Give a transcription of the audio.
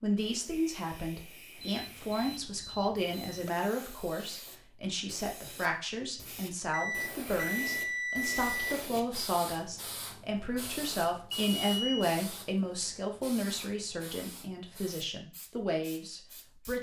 When these things happened, Aunt Florence was called in as a matter of course, and she set the fractures and salved the burns and stopped the flow of sawdust and proved herself in every way a most skillful nursery surgeon and physician. The waves,